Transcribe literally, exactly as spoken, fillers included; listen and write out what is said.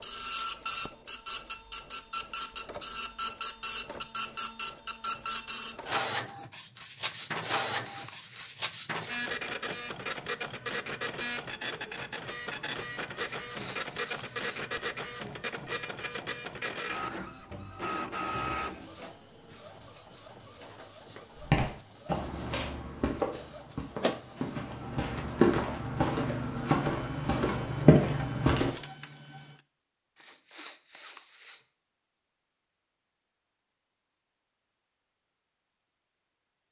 (no speech)